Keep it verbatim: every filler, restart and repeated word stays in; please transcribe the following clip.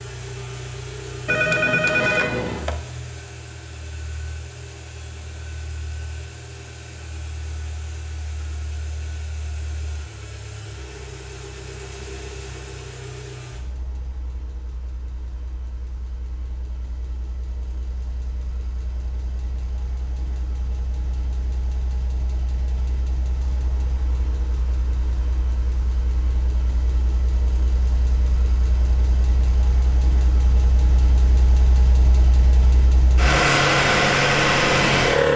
(no speech)